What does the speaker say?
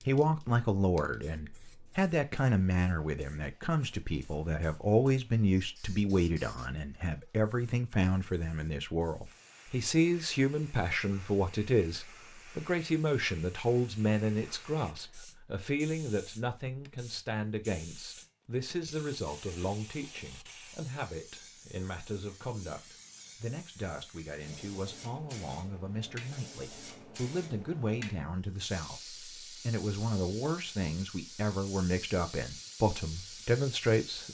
He walked like a lord and had that kind of manner with him that comes to people that have always been used to be waited on and have everything found for them in this world. He sees human passion for what it is, a great emotion that holds men in its grasp, a feeling that nothing can stand against. This is the result of long teaching and habit in matters of conduct. The next dust we got into was all along of a Mr. Knightley, who lived a good way down to the south, and it was one of the worst things we ever were mixed up in. Bottom demonstrates